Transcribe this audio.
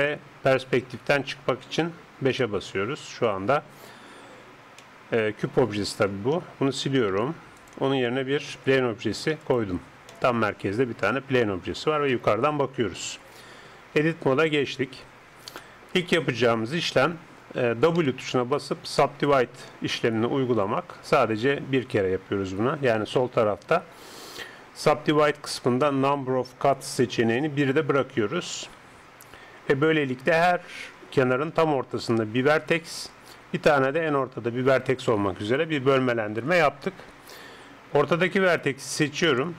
ve perspektiften çıkmak için 5'e basıyoruz şu anda. Küp objesi tabi bu. Bunu siliyorum. Onun yerine bir plane objesi koydum. Tam merkezde bir tane plane objesi var ve yukarıdan bakıyoruz. Edit moda geçtik. İlk yapacağımız işlem W tuşuna basıp subdivide işlemini uygulamak. Sadece bir kere yapıyoruz bunu. Yani sol tarafta subdivide kısmında number of cuts seçeneğini 1'de bırakıyoruz. Ve böylelikle her kenarın tam ortasında bir vertex, bir tane de en ortada bir vertex olmak üzere bir bölmelendirme yaptık. Ortadaki vertex'i seçiyorum.